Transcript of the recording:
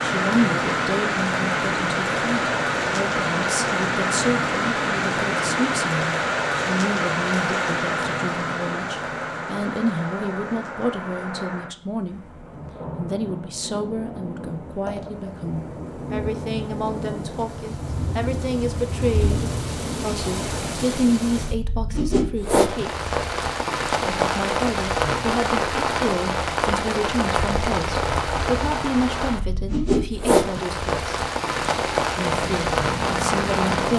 She wondered if Dave had been put into a cot, or perhaps he had been so drunk that he had to sleep somewhere. She knew that men did get after drinking very much, and anyhow he would not bother her until next morning, and then he would be sober and would go quietly back home. Everything among them talketh, everything is betrayed. Also, taking these 8 boxes of fruit and cake. My father, who had been ill since we returned from Paris, would not be much benefited if he ate all those cakes. No fear that somebody